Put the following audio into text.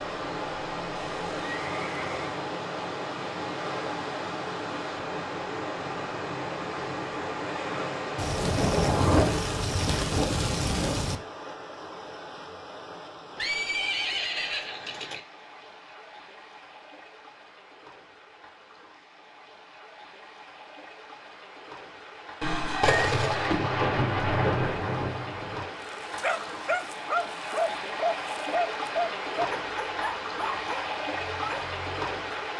(no speech)